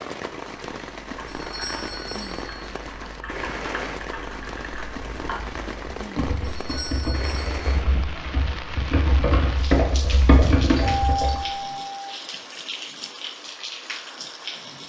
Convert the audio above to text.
(no speech)